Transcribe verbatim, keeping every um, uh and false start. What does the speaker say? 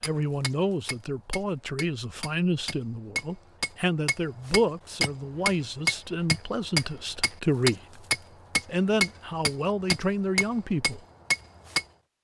Everyone knows that their poetry is the finest in the world, and that their books are the wisest and pleasantest to read. And then how well they train their young people.